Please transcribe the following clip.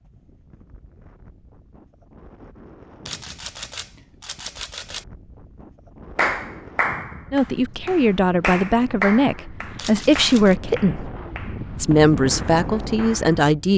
Note that you carry your daughter by the back of her neck, as if she were a kitten. Its members' faculties and ideas